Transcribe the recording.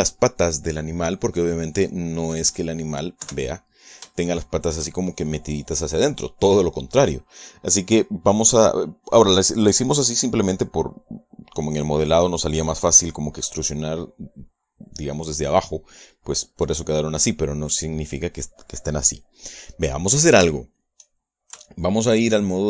las patas del animal, porque obviamente no es que el animal, vea, tenga las patas así como que metiditas hacia adentro, todo lo contrario. Así que vamos a... Ahora, lo hicimos así simplemente por... Como en el modelado nos salía más fácil como que extrusionar, digamos, desde abajo, pues por eso quedaron así, pero no significa que estén así. Vea, vamos a hacer algo. Vamos a ir al modo